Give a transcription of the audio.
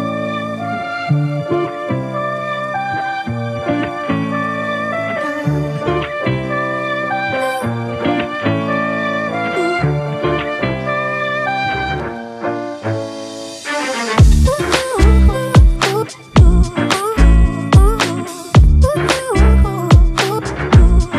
(no speech)